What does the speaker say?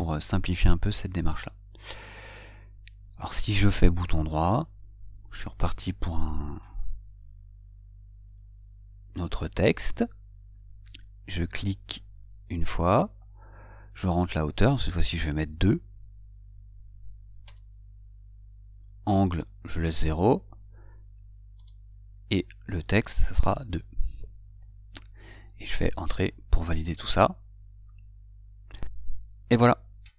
pour simplifier un peu cette démarche-là. Alors si je fais bouton droit, je suis reparti pour un autre texte. Je clique une fois, je rentre la hauteur, cette fois-ci je vais mettre 2. Angle, je laisse 0. Et le texte, ça sera 2. Et je fais entrer pour valider tout ça. Et voilà.